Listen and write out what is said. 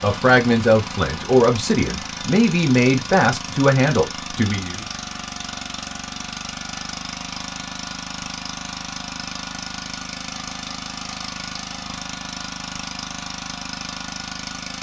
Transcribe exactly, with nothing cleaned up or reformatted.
A fragment of flint or obsidian may be made fast to a handle to be used.